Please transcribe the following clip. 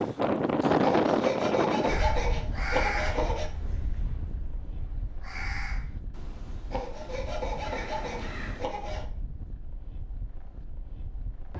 (no speech)